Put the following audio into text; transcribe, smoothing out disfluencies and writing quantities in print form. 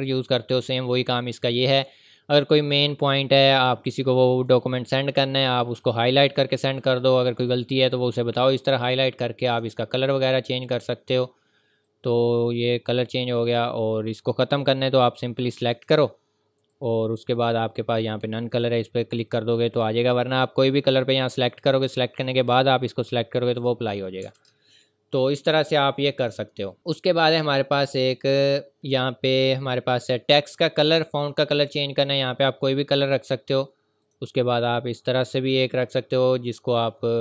Use करते हो same वही काम इसका ये है। अगर कोई मेन पॉइंट है, आप किसी को वो डॉक्यूमेंट सेंड करना है, आप उसको हाईलाइट करके सेंड कर दो। अगर कोई गलती है तो वो उसे बताओ, इस तरह हाईलाइट करके आप इसका कलर वगैरह चेंज कर सकते हो। तो ये कलर चेंज हो गया। और इसको ख़त्म करना है तो आप सिंपली सिलेक्ट करो और उसके बाद आपके पास यहाँ पे नन कलर है, इस पर क्लिक कर दोगे तो आ जाएगा। वरना आप कोई भी कलर पे यहाँ सेलेक्ट करोगे, सेलेक्ट करने के बाद आप इसको सेलेक्ट करोगे तो वो अप्लाई हो जाएगा। तो इस तरह से आप ये कर सकते हो। उसके बाद है हमारे पास एक यहाँ पे हमारे पास है टेक्स्ट का कलर, फ़ॉन्ट का कलर चेंज करना है। यहाँ पे आप कोई भी कलर रख सकते हो। उसके बाद आप इस तरह से भी एक रख सकते हो जिसको आप